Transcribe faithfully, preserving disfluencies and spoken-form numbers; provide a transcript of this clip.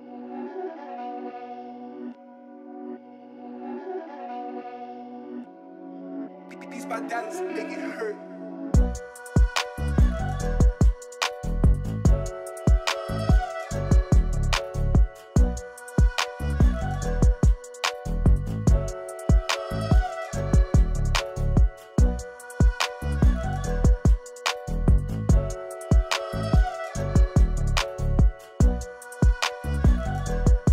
These my daddies make it hurt.